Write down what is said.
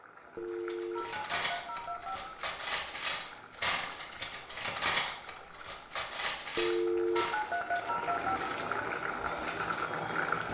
(no speech)